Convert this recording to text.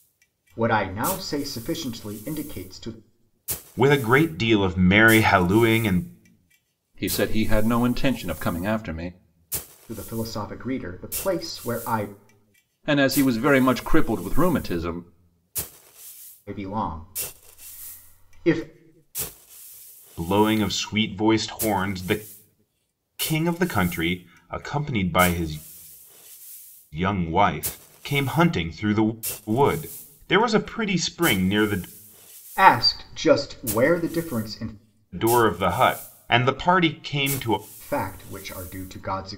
What I now say sufficiently indicates to... With a great deal of merry hallooing and... He said he had no intention of coming after me. To the philosophic reader, the place where I... And as he was very much crippled with rheumatism... I belong. If... Blowing of sweet-voiced horns, the king of the country, accompanied by his young wife, came hunting through the wood. There was a pretty spring near the... Asked just where the difference in... door of the hut, and the party came to a... fact which are due to God's...